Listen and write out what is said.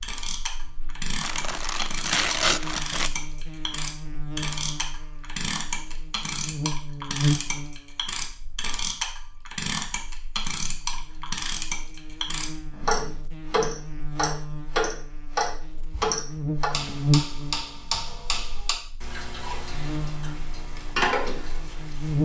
(no speech)